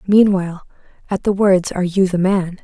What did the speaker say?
Meanwhile, at the words, "Are you the man?"